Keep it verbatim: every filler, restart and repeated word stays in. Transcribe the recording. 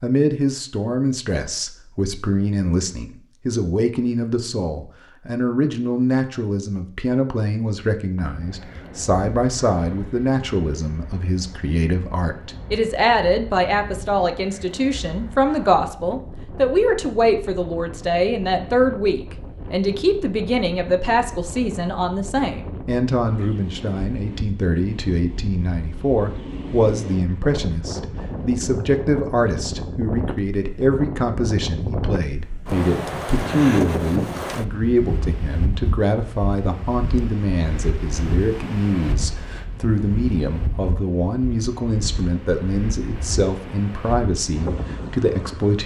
Amid his storm and stress, whispering and listening, his awakening of the soul, an original naturalism of piano playing was recognized, side by side with the naturalism of his creative art. It is added by apostolic institution from the gospel that we are to wait for the Lord's Day in that third week, and to keep the beginning of the Paschal season on the same. Anton Rubinstein, eighteen thirty to eighteen ninety-four, was the Impressionist, the subjective artist who recreated every composition he played, made it peculiarly agreeable to him to gratify the haunting demands of his lyric muse through the medium of the one musical instrument that lends itself in privacy to the exploitation